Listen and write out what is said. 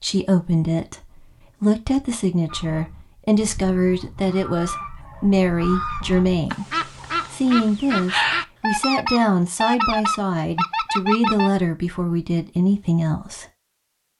She opened it, looked at the signature, and discovered that it was Mary Germain. Seeing this, we sat down side by side to read the letter before we did anything else.